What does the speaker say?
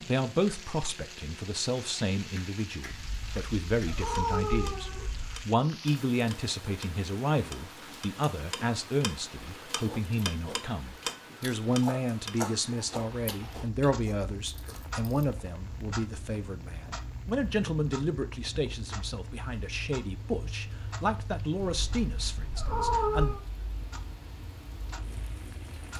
They are both prospecting for the self-same individual, but with very different ideas. One eagerly anticipating his arrival, the other as earnestly hoping he may not come. There's one man to be dismissed already, and there'll be others, and one of them will be the favored man. When a gentleman deliberately stations himself behind a shady bush, like that Laurustinus, for instance, and...